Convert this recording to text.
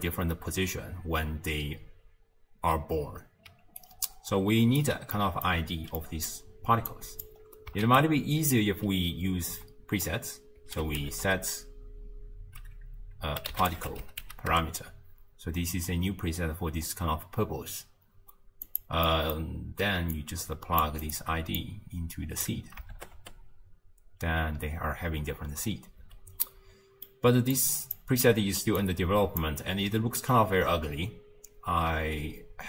different position when they are born. So we need a kind of ID of these particles. It might be easier if we use presets. So we set a particle parameter. So this is a new preset for this kind of purpose. Then you just plug this ID into the seed. Then they are having different seed. But this preset is still under development and it looks kind of very ugly. I